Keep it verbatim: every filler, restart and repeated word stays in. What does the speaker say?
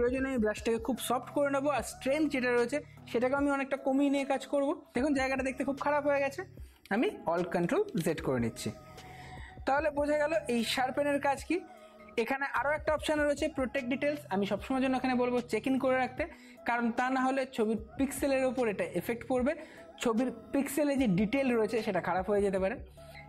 প্রয়োজনে আমি ব্রাশটাকে খুব সফট করে নেবো, আর স্ট্রেংথ যেটা রয়েছে সেটাকে আমি অনেকটা কমিয়ে নিয়ে কাজ করব। দেখুন জায়গাটা দেখতে খুব খারাপ হয়ে গেছে, আমি অল কন্ট্রোল জেড করে নিচ্ছি। তাহলে বোঝা গেল এই শার্পেনের কাজ কি। এখানে আরও একটা অপশান রয়েছে প্রোটেক্ট ডিটেলস, আমি সবসময় জন্য এখানে বলবো চেক ইন করে রাখতে, কারণ তা না হলে ছবির পিক্সেলের ওপর এটা এফেক্ট পড়বে, ছবির পিক্সেলে যে ডিটেল রয়েছে সেটা খারাপ হয়ে যেতে পারে।